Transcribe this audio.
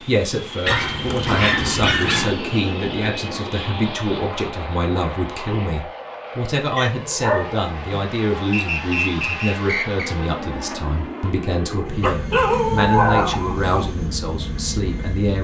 Yes, at first, but what I had to suffer is so keen that the absence of the habitual object of my love would kill me. Whatever I had said or done, the idea of losing Brigitte had never occurred to me up to this time, and began to appear. Man and nature were rousing themselves from sleep, and the air